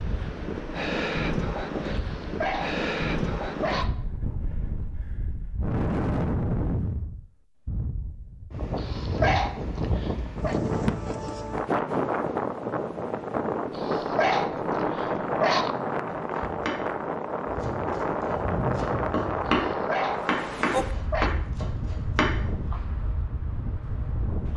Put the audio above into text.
(no speech)